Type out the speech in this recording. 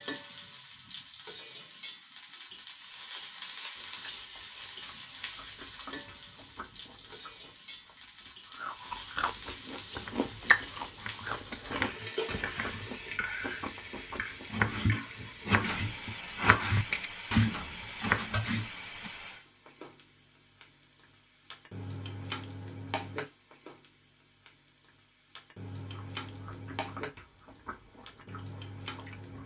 (no speech)